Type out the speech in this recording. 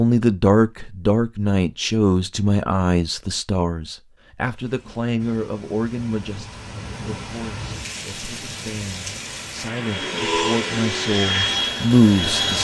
Only the dark, dark night shows to my eyes the stars. After the clangor of organ majestic, the forest that took a stand, silent athwart my soul, moves the